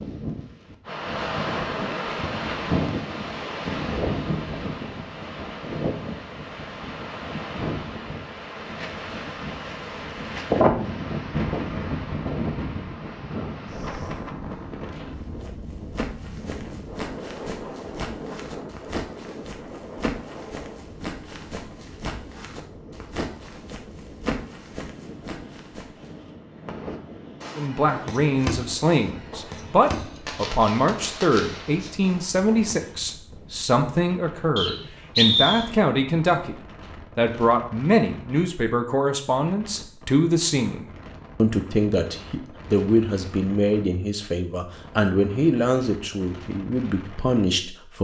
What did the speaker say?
Black rains of slayings. But upon March 3rd, 1876, something occurred in Bath County, Kentucky, that brought many newspaper correspondents to the scene. To think that the will has been made in his favor, and when he learns the truth, he will be punished